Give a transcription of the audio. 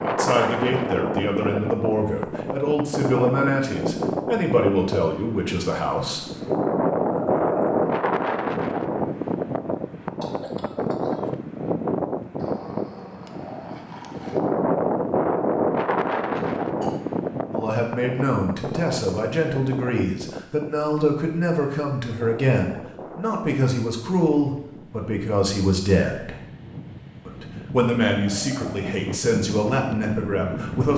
Outside the gate there at the other end of the Borgo, at old Sybilla Manetti's. Anybody will tell you which is the house. I have made known to Tessa by gentle degrees that Naldo could never come to her again, not because he was cruel, but because he was dead. But when the man you secretly hate sends you a Latin epigram with a